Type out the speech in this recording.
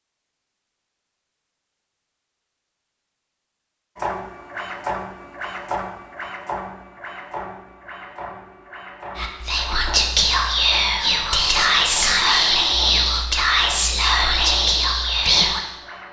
They want to kill you. You will die slowly. You will die slowly. Kill you.